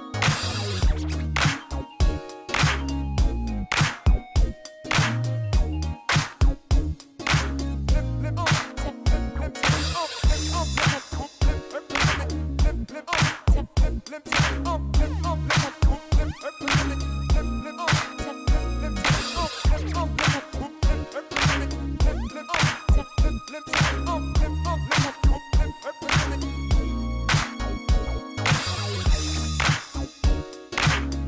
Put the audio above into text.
(no speech)